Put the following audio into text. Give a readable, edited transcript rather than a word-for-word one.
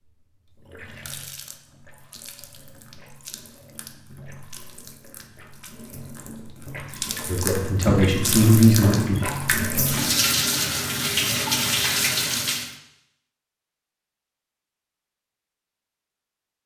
We've got interrogation series on people.